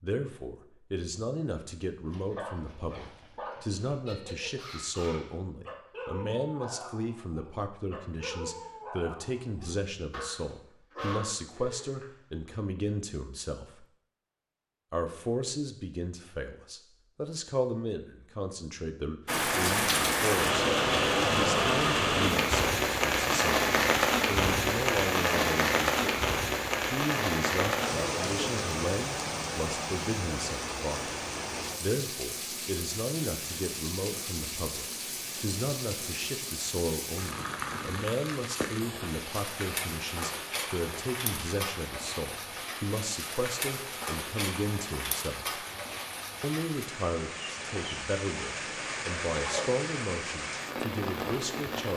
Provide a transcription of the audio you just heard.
Therefore, it is not enough to get remote from the public. 'Tis not enough to shift the soil only. A man must flee from the popular conditions that have taken possession of his soul. He must sequester and come again to himself. Our forces begin to fail us. Let us call them in and concentrate them in must forbid himself far. Therefore, it is not enough to get remote from the public. It is not enough to shift the soil only. A man must flee from the popular conditions that have taken possession of his soul. He must sequester and come again to himself. Only retire to take a better work, and by a stronger motion to give a brisker charge.